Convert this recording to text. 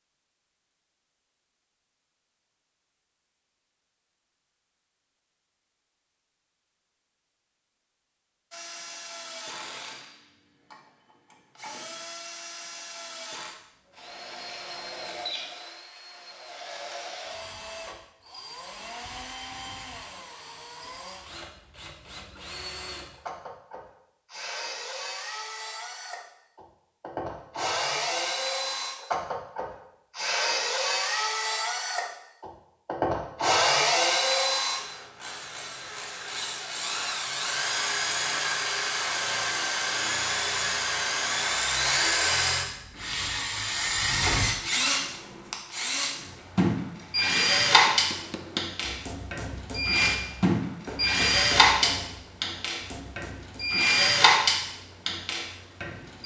(no speech)